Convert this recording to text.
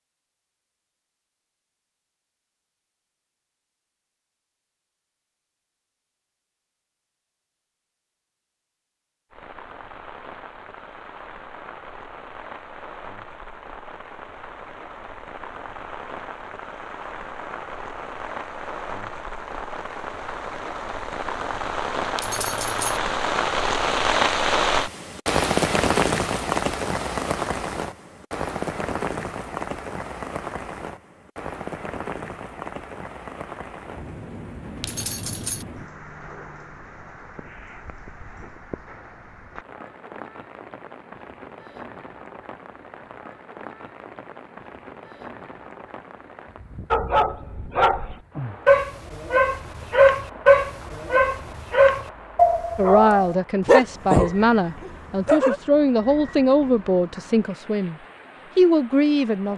Wilder confessed by his manner, and thought of throwing the whole thing overboard to sink or swim. He will grieve and not